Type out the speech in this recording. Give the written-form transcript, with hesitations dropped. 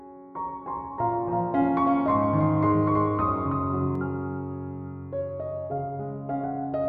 (no speech)